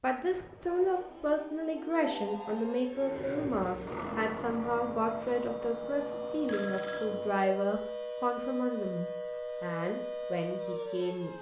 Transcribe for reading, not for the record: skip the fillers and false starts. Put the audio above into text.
But this tone of personal aggression on the maker of the remark had somehow got rid of the oppressive feeling of Screwdriver conformism, and when he came